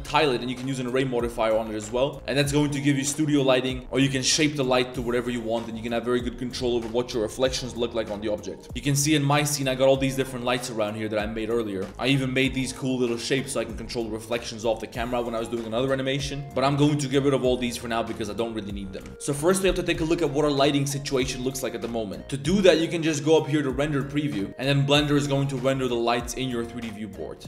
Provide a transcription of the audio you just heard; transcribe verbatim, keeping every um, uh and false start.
tile it, and you can use an array modifier on it as well. And that's going to give you studio lighting, or you can shape the light to whatever you want, and you can have very good control over what your reflections look like on the object. You can see in my scene, I got all these different lights around here that I made earlier. I even made these cool little shapes so I can control the reflections off the camera when I was doing another animation. But I'm going to get rid of all these for now because I don't really need them. So first we have to take a look at what our lighting situation looks like at the moment. To do that, you can just go up here to render preview, and then Blender is going to render the lights in your three D viewport.